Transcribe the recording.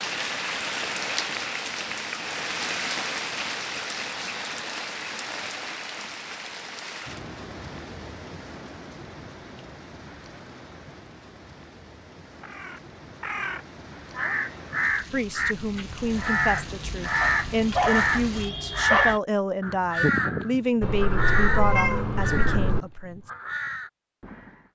Priest to whom the queen confessed the truth, and in a few weeks she fell ill and died, leaving the baby to be brought up as became a prince.